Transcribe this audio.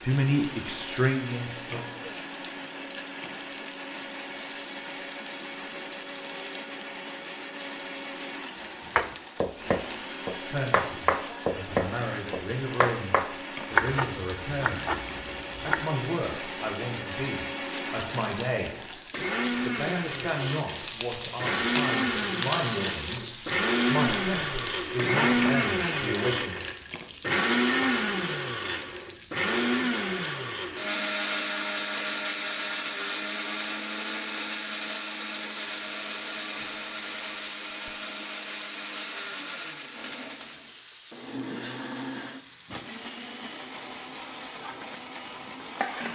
Too many extraneous thoughts. Marry the ring of rings, the ring of the return. That's my work I want to be. That's my day. But they understand not what are signs of my mornings. My death is not them to be awakened.